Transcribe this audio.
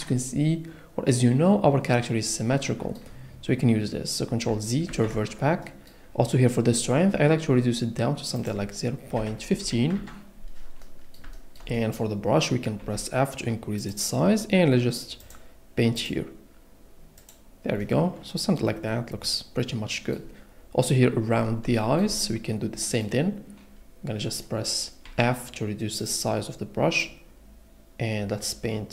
you can see, well, as you know, our character is symmetrical, so we can use this. So Control Z to revert back. Also here for the strength, I like to reduce it down to something like 0.15. And for the brush, we can press F to increase its size, and let's just paint here. There we go. So something like that looks pretty much good. Also here around the eyes, we can do the same thing. I'm gonna just press F to reduce the size of the brush, and let's paint